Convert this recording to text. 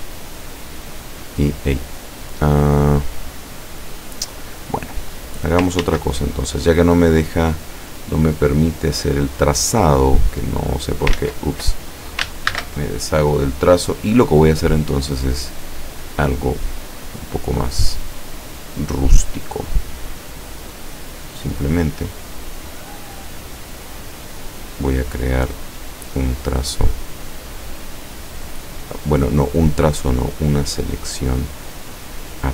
Y hey. Bueno, hagamos otra cosa entonces, ya que no me permite hacer el trazado, que no sé por qué. Ups, me deshago del trazo, y lo que voy a hacer entonces es algo un poco más rústico. Simplemente voy a crear un trazo, bueno, no un trazo, no, una selección